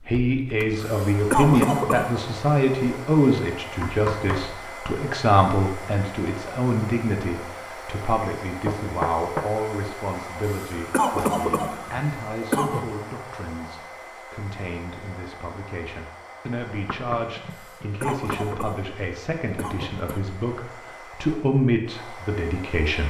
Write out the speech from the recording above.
He is of the opinion that the society owes it to justice, to example, and to its own dignity to publicly disavow all responsibility for the anti-social doctrines contained in this publication. Be charged, in case he should publish a second edition of his book, to omit the dedication.